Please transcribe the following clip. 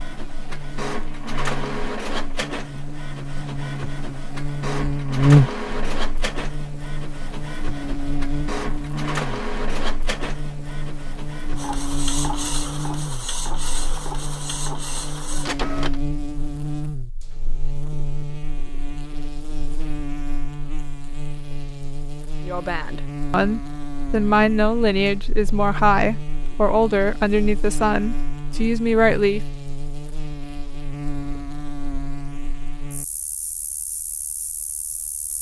Your band. Then my known lineage is more high, or older underneath the sun, to use me rightly.